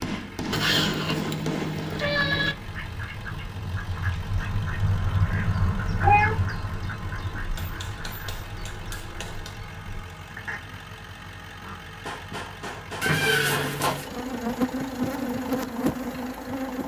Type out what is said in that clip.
(no speech)